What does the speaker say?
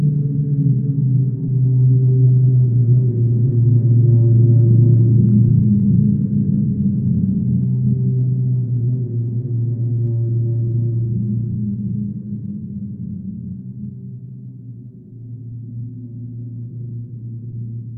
(no speech)